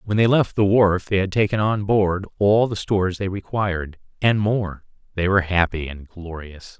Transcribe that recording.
When they left the wharf, they had taken on board all the stores they required, and more. They were happy and glorious.